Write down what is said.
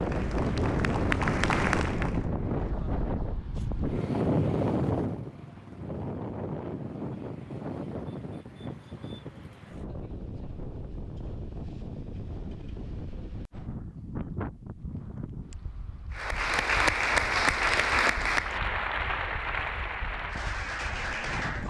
(no speech)